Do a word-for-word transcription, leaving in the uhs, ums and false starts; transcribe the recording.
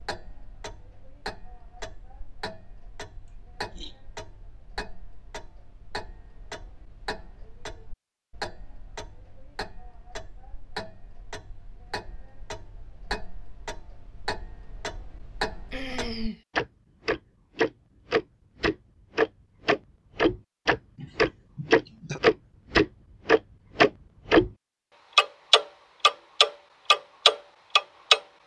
(no speech)